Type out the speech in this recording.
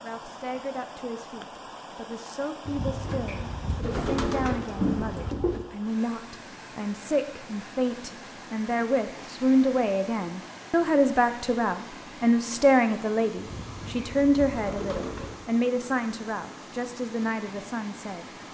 Ralph staggered up to his feet, but was so feeble still that he sank down again and muttered, "I may not. I am sick and faint," and therewith swooned away again. He still had his back to Ralph, and was staring at the lady. She turned her head a little, and made a sign to Ralph, just as the Knight of the Sun said,